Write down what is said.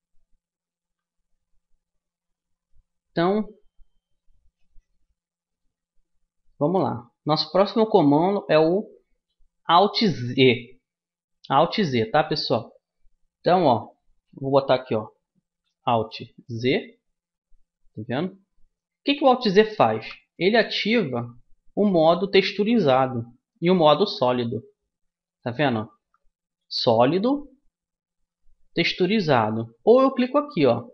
Então, vamos lá. Nosso próximo comando é o Alt Z. Alt Z, tá, pessoal? Então, ó, vou botar aqui, ó, Alt Z. Tá vendo? O que o Alt Z faz? Ele ativa o modo texturizado e o modo sólido. Tá vendo? Sólido, texturizado. Ou eu clico aqui, ó,